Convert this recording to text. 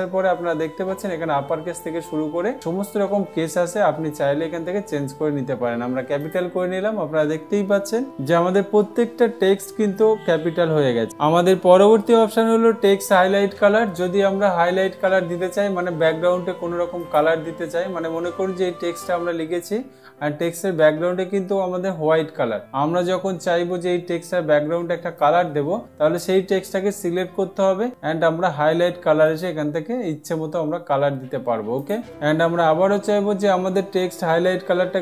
তারপরে আপনারা দেখতে পাচ্ছেন এখানে আপার কেস থেকে শুরু করে সমস্ত রকম কেস আছে, আপনি চাইলে এখান থেকে চেঞ্জ করে নিতে পারেন। আমরা ক্যাপিটাল করে নিলাম, আপনারা দেখতেই পাচ্ছেন যে আমাদের প্রত্যেকটা টেক্সট কিন্তু ক্যাপিটাল হয়ে গেছে। আমাদের পরবর্তী অপশন হলো টেক্সট হাইলাইট কালার। যদি আমরা হাইলাইট কালার দিতে চাই, মানে ব্যাকগ্রাউন্ডে কোনো রকম কালার দিতে চাই, মানে মনে করুন যে এই টেক্সটটা আমরা লিখেছি আর টেক্সটের ব্যাকগ্রাউন্ডে কিন্তু আমাদের হোয়াইট কালার, আমরা যখন চাইবো যে এই টেক্সটের ব্যাকগ্রাউন্ডে একটা কালার দেবো, তাহলে সেই টেক্সটটাকে সিলেক্ট করতে হবে এন্ড আমরা হাইলাইট কালার এসে এখান থেকে ইচ্ছে মতো আমরা কালার দিতে পারবো। ওকে, এন্ড আমরা আবারও চাইবো যে আমাদের টেক্সট হাইলাইট কালারটা